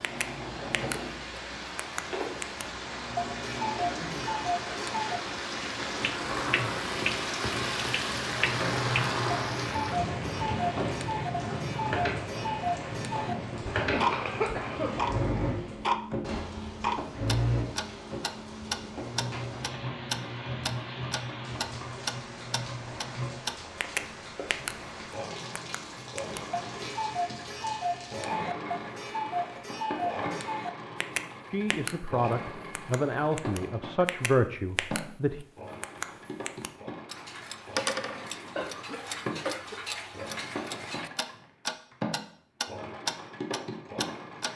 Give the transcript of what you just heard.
He is the product of an alchemy of such virtue that he